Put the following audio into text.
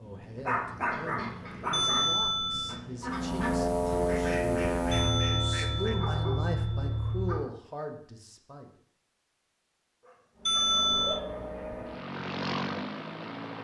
Oh, hey, his cheeks slew my life by cruel, hard despite.